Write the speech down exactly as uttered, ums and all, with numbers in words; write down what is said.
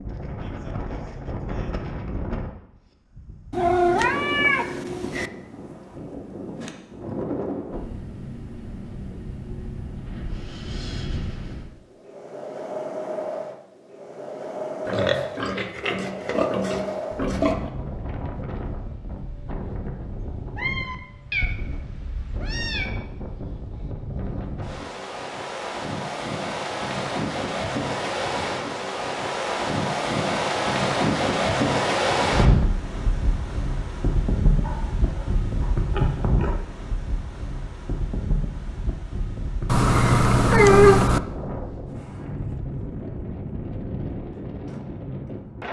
(no speech)